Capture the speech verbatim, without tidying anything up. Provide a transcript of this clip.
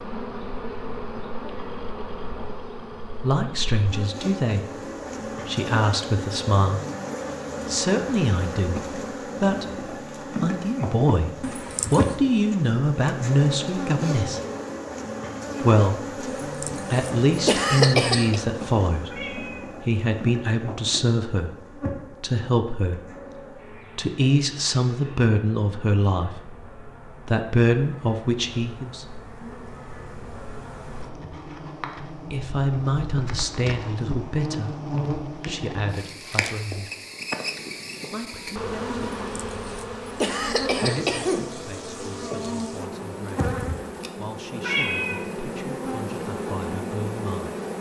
Like strangers, do they? She asked with a smile. Certainly I do. But, my dear boy, what do you know about nursery governess? Well, at least in the years that followed, he had been able to serve her, to help her, to ease some of the burden of her life, that burden of which he was. If I might understand a little better, she added, utterly. My while she showed the picture conjured up by her own mind.